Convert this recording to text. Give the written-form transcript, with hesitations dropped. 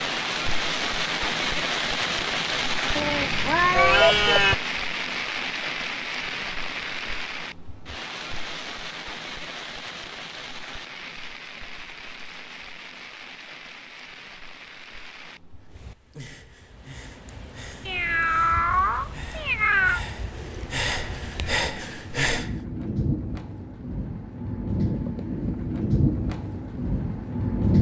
What?